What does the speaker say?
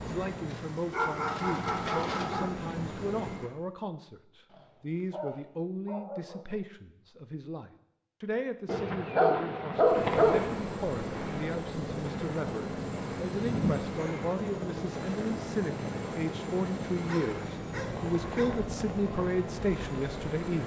likely for Mozart's youth, wanting sometimes to an opera or a concert. These were the only dissipations of his life. Today at the City of Dublin Hospital, the Deputy Coroner, in the absence of Mr. Levered, held an inquest on the body of Mrs. Emily Sinnott, aged 43 years, who was killed at Sydney Parade Station yesterday evening.